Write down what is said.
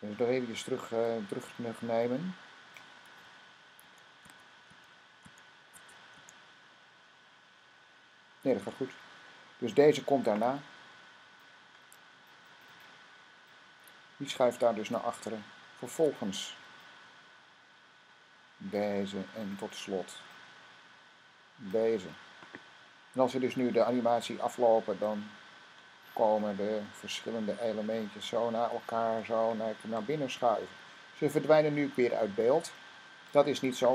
Dus nog even terugnemen. Nee, dat gaat goed. Dus deze komt daarna. Die schuift daar dus naar achteren. Vervolgens deze en tot slot deze. En als we dus nu de animatie aflopen, dan komen de verschillende elementjes zo naar elkaar, zo naar binnen schuiven. Ze verdwijnen nu weer uit beeld. Dat is niet zo